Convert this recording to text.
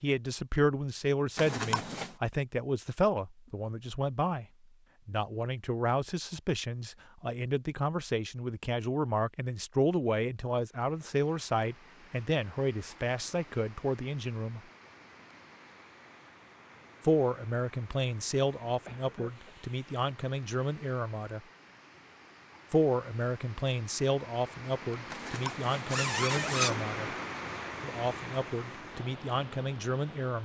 He had disappeared when the sailor said to me, "I think that was the fellow, the one that just went by." Not wanting to arouse his suspicions, I ended the conversation with a casual remark, and then strolled away until I was out of the sailor's sight, and then hurried as fast as I could toward the engine room. 4 American planes sailed off and upward to meet the oncoming German air armada. 4 American planes sailed off and upward to meet the oncoming German air armada. Off and upward to meet the oncoming German air armada.